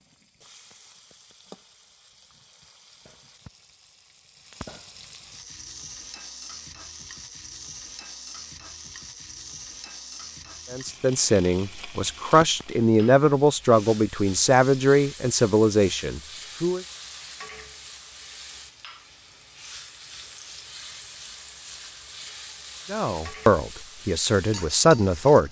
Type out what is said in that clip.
Than sinning was crushed in the inevitable struggle between savagery and civilization. No. World, he asserted with sudden authority.